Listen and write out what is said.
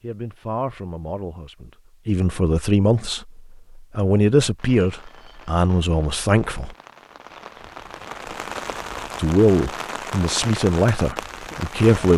He had been far from a model husband, even for the 3 months, and when he disappeared, Anne was almost thankful. To Will, in the Smeaton letter, he carefully